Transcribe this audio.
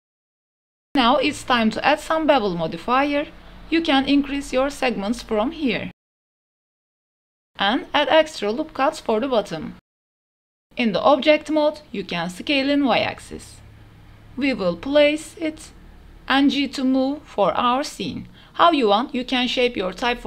Now it's time to add some bevel modifier. You can increase your segments from here. And add extra loop cuts for the bottom. In the object mode, you can scale in y-axis. We will place it and G to move for our scene. How you want, you can shape your type